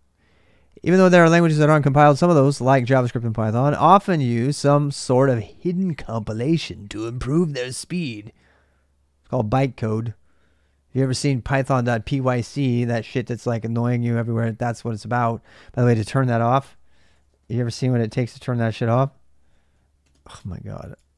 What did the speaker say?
Even though there are languages that aren't compiled, some of those, like JavaScript and Python, often use some sort of hidden compilation to improve their speed. It's called bytecode. If you've ever seen python.pyc, that shit that's like annoying you everywhere, that's what it's about. By the way, to turn that off, you ever seen what it takes to turn that shit off? Oh my God.